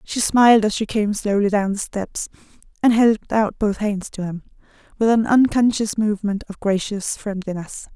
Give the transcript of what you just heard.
She smiled as she came slowly down the steps and held out both hands to him, with an unconscious movement of gracious friendliness.